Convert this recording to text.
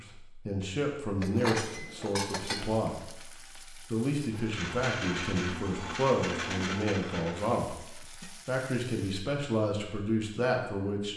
and shipped from the nearest source of supply. The least efficient factories can be first closed when demand falls off. Factories can be specialized to produce that for which